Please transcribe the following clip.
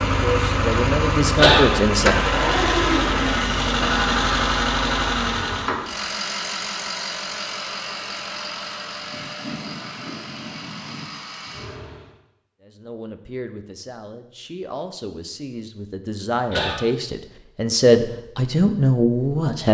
Terus bagaimana this cartridge inside? As no one appeared with the salad, she also was seized with a desire to taste it, and said, "I don't know what